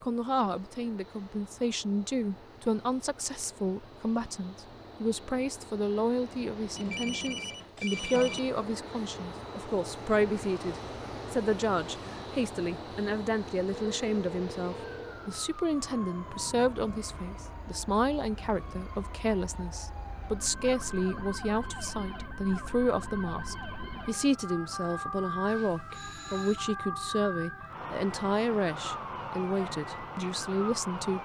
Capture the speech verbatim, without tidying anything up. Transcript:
Conrad obtained the compensation due to an unsuccessful combatant. He was praised for the loyalty of his intentions and the purity of his conscience. Of course, pray be seated, said the judge, hastily and evidently a little ashamed of himself. The superintendent preserved on his face the smile and character of carelessness, but scarcely was he out of sight than he threw off the mask. He seated himself upon a high rock from which he could survey the entire Reche and waited. Did you listen to